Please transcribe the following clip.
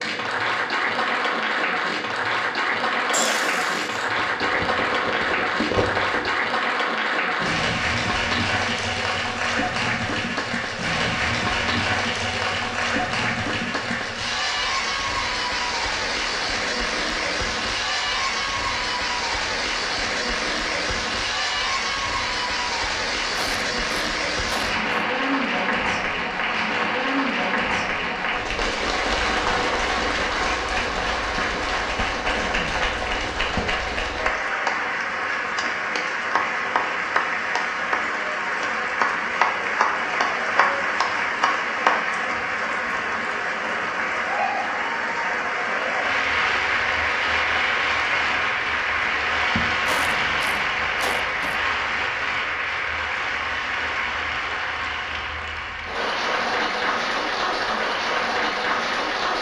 (no speech)